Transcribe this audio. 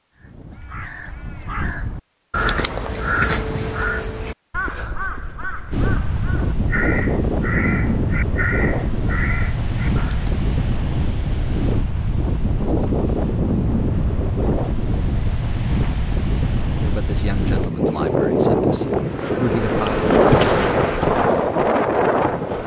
But this young gentleman's library, said Lucille, moving a pile.